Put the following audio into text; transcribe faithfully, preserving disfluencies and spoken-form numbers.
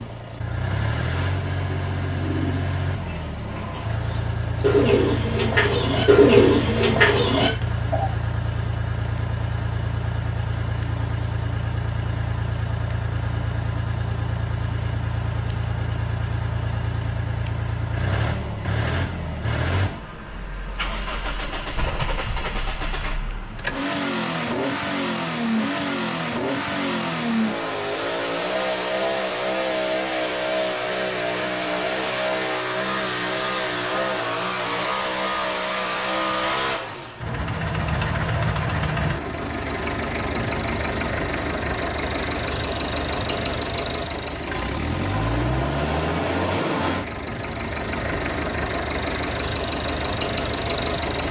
(no speech)